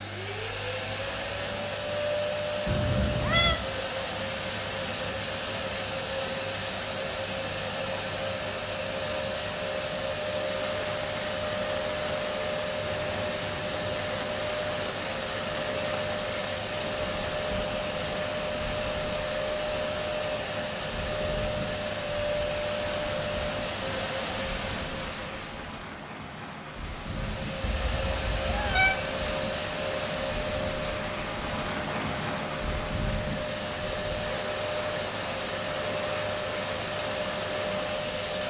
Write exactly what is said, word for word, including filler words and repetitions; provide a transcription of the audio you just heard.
(no speech)